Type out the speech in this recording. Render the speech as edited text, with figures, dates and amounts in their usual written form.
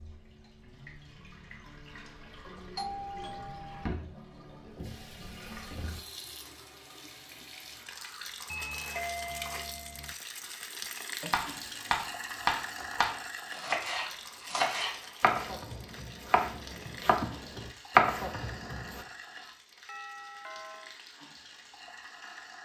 (no speech)